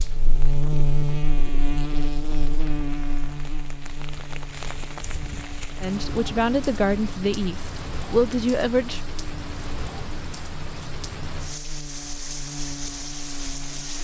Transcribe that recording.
and which bounded the garden to the east. Well, did you ever